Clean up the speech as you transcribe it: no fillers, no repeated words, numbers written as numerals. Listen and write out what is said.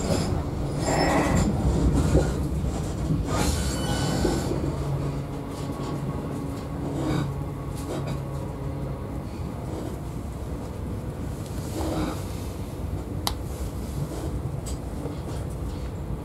(no speech)